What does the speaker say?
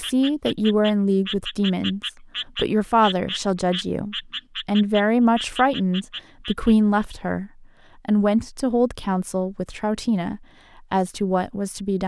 See that you are in league with demons, but your Father shall judge you." And very much frightened, the queen left her, and went to hold counsel with Troutina as to what was to be done.